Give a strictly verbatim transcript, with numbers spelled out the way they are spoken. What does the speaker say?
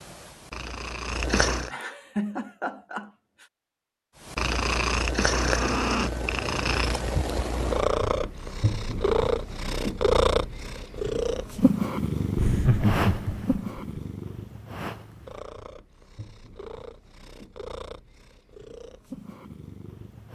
(no speech)